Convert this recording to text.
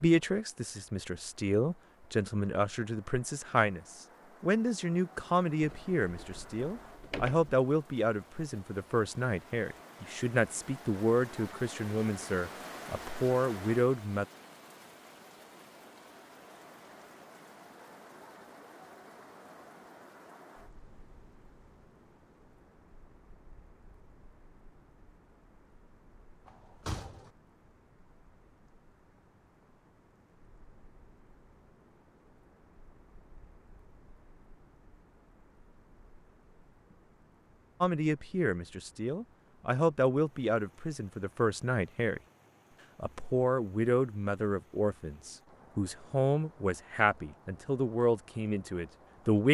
Beatrix, this is Mr. Steele, gentleman usher to the Prince's Highness. When does your new comedy appear, Mr. Steele? I hope thou wilt be out of prison for the first night, Harry. You should not speak the word to a Christian woman, sir. A poor, widowed mother. Comedy appear, Mr. Steele. I hope thou wilt be out of prison for the first night, Harry. A poor, widowed mother of orphans, whose home was happy until the world came into it. The